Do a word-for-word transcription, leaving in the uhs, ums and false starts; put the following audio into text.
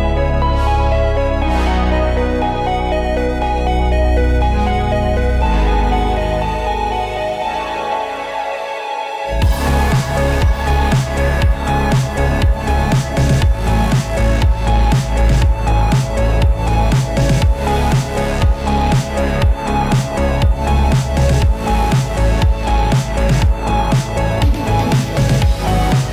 (no speech)